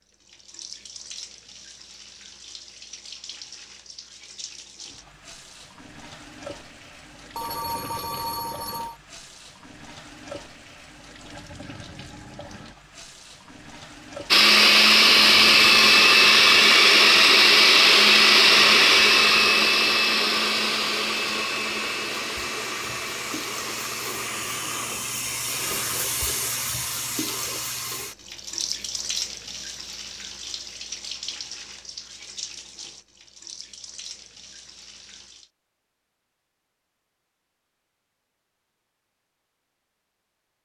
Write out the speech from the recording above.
(no speech)